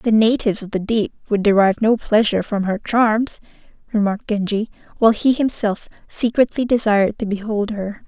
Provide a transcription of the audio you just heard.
"The natives of the deep would derive no pleasure from her charms," remarked Genji, while he himself secretly desired to behold her.